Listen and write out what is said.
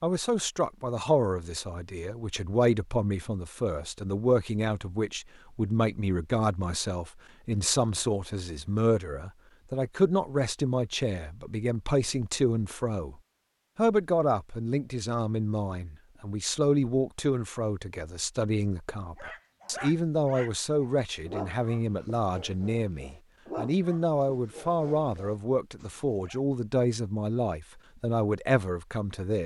I was so struck by the horror of this idea, which had weighed upon me from the first, and the working out of which would make me regard myself in some sort as his murderer, that I could not rest in my chair, but began pacing to and fro. Herbert got up and linked his arm in mine, and we slowly walked to and fro together, studying the carpet. Even though I was so wretched in having him at large and near me, and even though I would far rather have worked at the forge all the days of my life than I would ever have come to this,